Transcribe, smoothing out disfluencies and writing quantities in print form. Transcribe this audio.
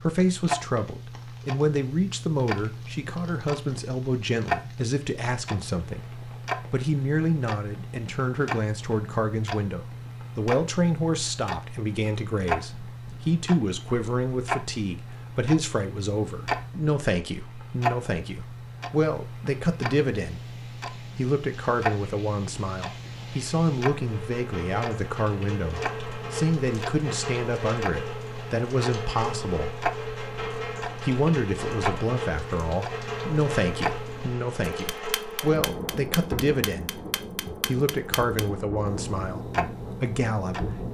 Her face was troubled, and when they reached the motor, she caught her husband's elbow gently, as if to ask him something. But he merely nodded and turned her glance toward Cargan's window. The well-trained horse stopped and began to graze. He too was quivering with fatigue, but his fright was over. "No, thank you. No, thank you." "Well, they cut the dividend." He looked at Cargan with a wan smile. He saw him looking vaguely out of the car window, saying that he couldn't stand up under it, that it was impossible. He wondered if it was a bluff after all. "No, thank you. No, thank you." "Well, they cut the dividend." He looked at Cargan with a wan smile. A gallop,